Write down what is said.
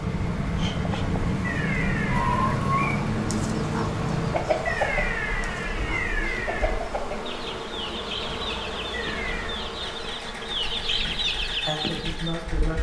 Not